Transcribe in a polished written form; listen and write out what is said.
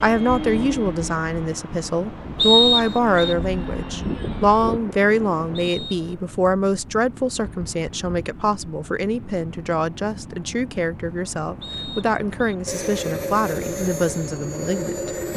I have not their usual design in this epistle, nor will I borrow their language. Long, very long may it be before a most dreadful circumstance shall make it possible for any pen to draw a just and true character of yourself without incurring the suspicion of flattery in the bosoms of the malignant.